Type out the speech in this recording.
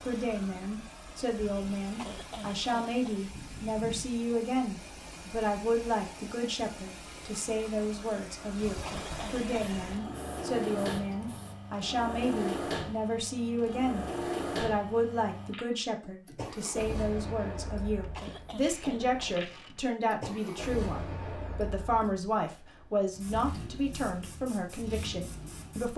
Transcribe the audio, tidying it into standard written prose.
"Good day, ma'am," said the old man. "I shall maybe never see you again, but I would like the Good Shepherd to say those words of you." "Good day, ma'am," said the old man. "I shall maybe never see you again, but I would like the Good Shepherd to say those words of you." This conjecture turned out to be the true one, but the farmer's wife was not to be turned from her conviction.